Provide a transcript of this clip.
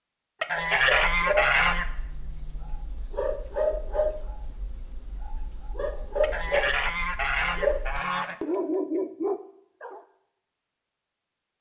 (no speech)